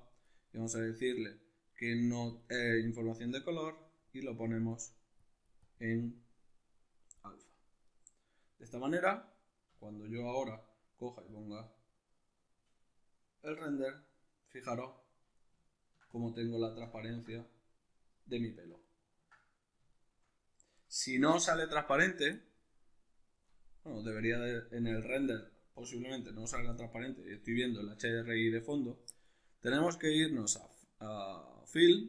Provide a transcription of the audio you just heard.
y vamos a decirle que no información de color y lo ponemos en alfa. De esta manera, cuando yo ahora coja y ponga el render, fijaros cómo tengo la transparencia de mi pelo. Si no sale transparente, bueno, debería en el render posiblemente no salga transparente y estoy viendo el HDRI de fondo, tenemos que irnos a Fill,